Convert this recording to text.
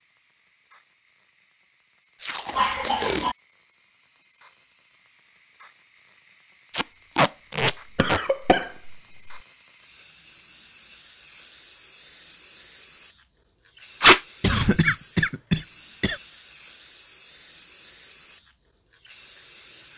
(no speech)